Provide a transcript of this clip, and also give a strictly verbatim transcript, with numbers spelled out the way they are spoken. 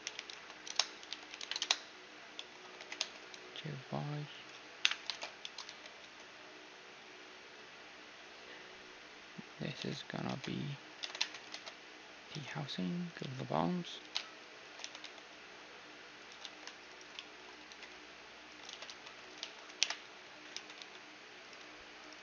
Onde vai? This is gonna be the housing of the bombs.